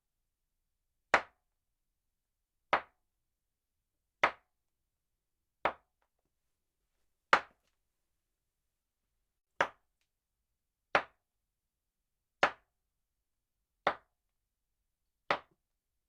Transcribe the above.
(no speech)